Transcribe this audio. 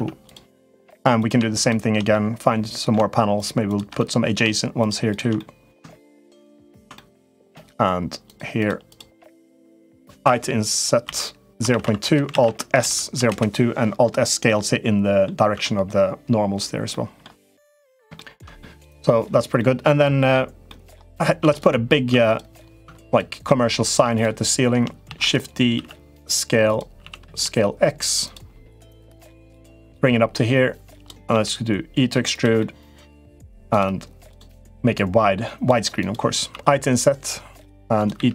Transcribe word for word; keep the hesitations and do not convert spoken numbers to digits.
And we can do the same thing again, find some more panels. Maybe we'll put some adjacent ones here too. And here, I to inset zero point two, Alt S zero point two, and Alt S scales it in the direction of the normals there as well. So that's pretty good. And then uh, let's put a big uh, like commercial sign here at the ceiling. Shift D, scale, scale X. Bring it up to here. And let's do E to extrude and make it wide, widescreen, of course. I to inset and E